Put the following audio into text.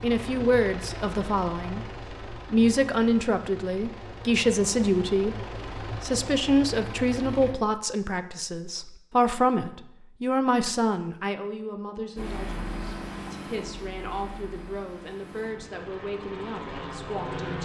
In a few words of the following: music uninterruptedly, Guiche's assiduity, suspicions of treasonable plots and practices. Far from it. You are my son, I owe you a mother's indulgence. Its hiss ran all through the grove, and the birds that were waking me up squawked in